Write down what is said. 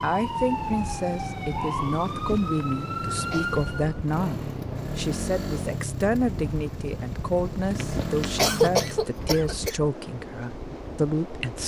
I think, Princess, it is not convenient to speak of that now, she said with external dignity and coldness, though she felt the tears choking her. Absolute and